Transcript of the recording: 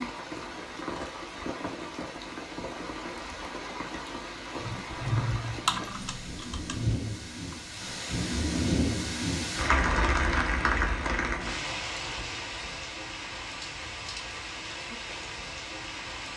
(no speech)